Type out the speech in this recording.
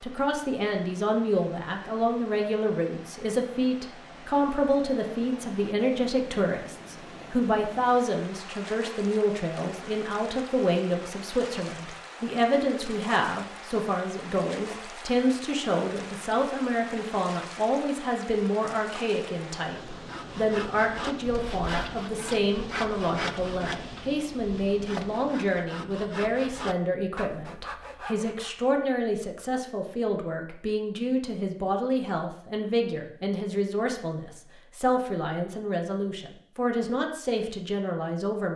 To cross the Andes on muleback along the regular routes is a feat comparable to the feats of the energetic tourists who by thousands traverse the mule trails in out-of-the-way nooks of Switzerland. The evidence we have, so far as it goes, tends to show that the South American fauna always has been more archaic in type than the Arctic geofauna of the same chronological level. Haseman made his long journey with a very slender equipment, his extraordinarily successful fieldwork being due to his bodily health and vigor and his resourcefulness, self-reliance and resolution. For it is not safe to generalize over